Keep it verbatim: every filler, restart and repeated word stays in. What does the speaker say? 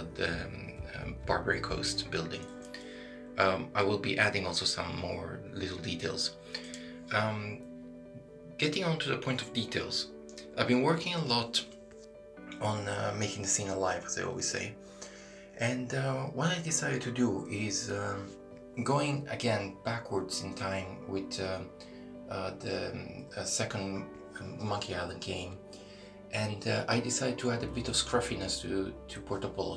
the um, Barbary Coast building. Um, I will be adding also some more little details. Um, getting on to the point of details, I've been working a lot on uh, making the scene alive, as I always say. And uh, what I decided to do is uh, going again backwards in time with uh, uh, the uh, second Monkey Island game, and uh, I decided to add a bit of scruffiness to, to Portobello,